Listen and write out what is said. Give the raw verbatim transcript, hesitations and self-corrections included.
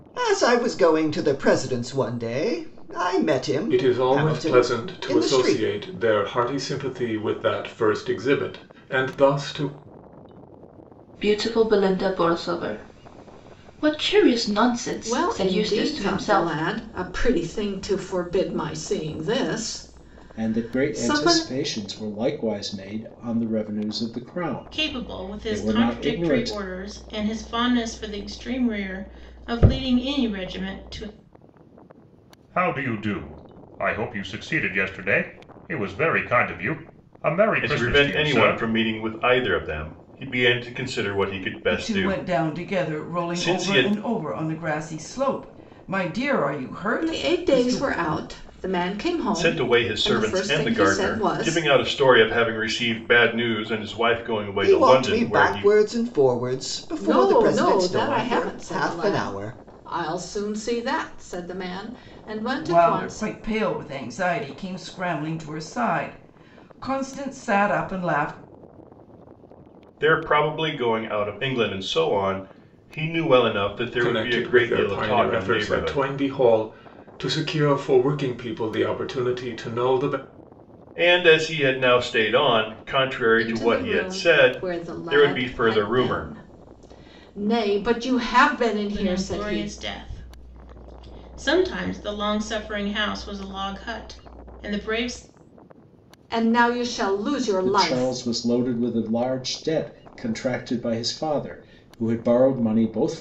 As I was going to the President's one day, I met him, It is always Hamilton, pleasant to associate the their hearty sympathy with that first exhibit, and thus to... Beautiful Belinda Borlsover. What curious nonsense, well, said Eustace to himself. Well, indeed, thought the lad, a pretty thing to forbid my seeing this. And that great Someone... anticipations were likewise made on the revenues of the crown. Capable, with his contradictory orders, and his fondness for the extreme rear, of leading any regiment to... How do you do? I hope you succeeded yesterday. It was very kind of you. A Merry Christmas to you, sir. To prevent anyone from meeting with either of them, he began to consider what he could best do. The two went down together, rolling Since over had... and over on the grassy slope. My dear, are you hurt? When the eight days were out, the man came home, sent away his servants and the, and the gardener, was, giving out a story of having received bad news and his wife going away he to London. He walked me backwards he... and forwards before no, the President's no, that I haven't, said half an hour. I'll soon see that, said the man, and went at Wilder, once. Quite pale with anxiety, came scrambling to her side. Constance sat up and laughed. They're probably going out of England and so on. He knew well enough that there would be a great deal of talk in the efforts at Toynbee Hall to secure for working people the opportunity to know the... And as he had now stayed on, contrary to what he had said, the there would be further rumor. Nay, but you have been in here, said he. Death. Sometimes the long-suffering house was a log hut, and the braves... And now you shall lose your life. Charles was loaded with a large debt contracted by his father, who had borrowed money both